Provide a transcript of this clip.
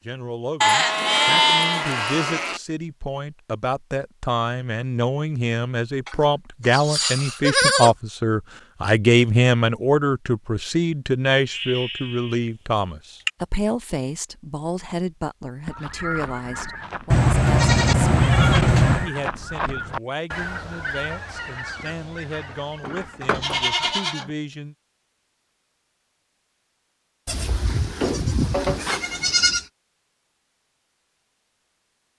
General Logan, happening to visit City Point about that time and knowing him as a prompt, gallant, and efficient officer, I gave him an order to proceed to Nashville to relieve Thomas. A pale-faced, bald-headed butler had materialized. He had sent his wagons in advance, and Stanley had gone with them with 2 divisions.